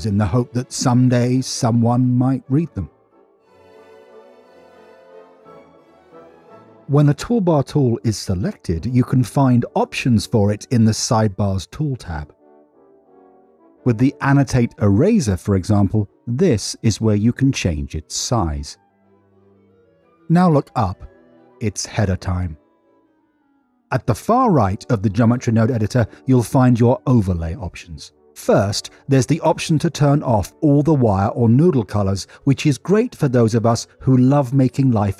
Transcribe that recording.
in the hope that someday someone might read them. When a toolbar tool is selected, you can find options for it in the Sidebar's Tool tab. With the Annotate Eraser, for example, this is where you can change its size. Now look up. It's header time. At the far right of the Geometry Node Editor, you'll find your overlay options. First, there's the option to turn off all the wire or noodle colors, which is great for those of us who love making life